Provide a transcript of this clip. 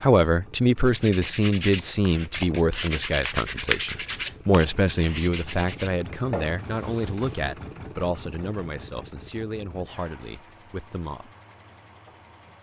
However, to me personally, the scene did seem to be worth Innisguy's contemplation, more especially in view of the fact that I had come there not only to look at, but also to number myself sincerely and wholeheartedly with the mob.